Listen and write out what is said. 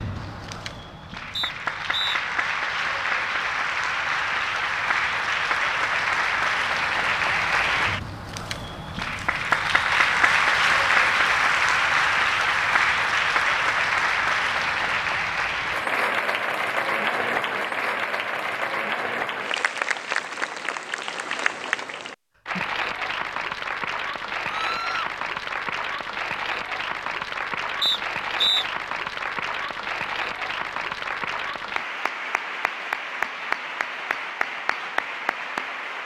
(no speech)